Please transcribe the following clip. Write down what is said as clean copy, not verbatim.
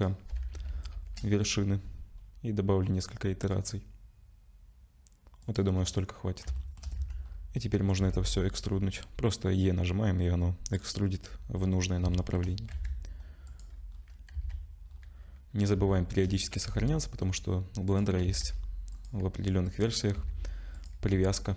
вершины и добавлю несколько итераций. Вот я думаю, столько хватит. И теперь можно это все экструднуть. Просто E нажимаем, и оно экструдит в нужное нам направление. Не забываем периодически сохраняться, потому что у Blender есть в определенных версиях привязка